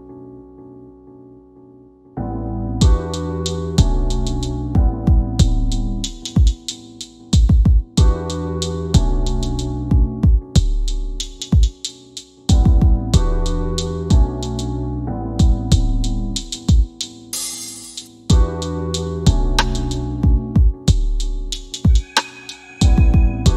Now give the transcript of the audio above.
(no speech)